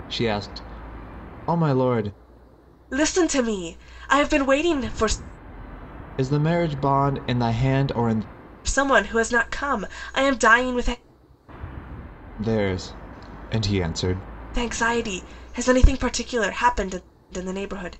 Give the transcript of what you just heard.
she asked. "Oh, my lord." "Listen to me. I have been waiting for..." "Is the marriage bond in thy hand or in..." "Someone who has not come. I am dying with..." "Theirs." And he answered, "Anxiety. Has anything particular happened in the neighborhood?"